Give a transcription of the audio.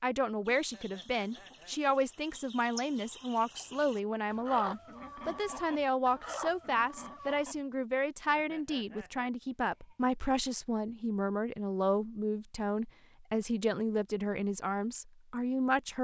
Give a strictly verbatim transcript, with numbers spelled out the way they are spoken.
I don't know where she could have been. She always thinks of my lameness and walks slowly when I am along. But this time they all walked so fast that I soon grew very tired indeed with trying to keep up. "My precious one," he murmured in a low, moved tone, as he gently lifted her in his arms, "are you much hurt?"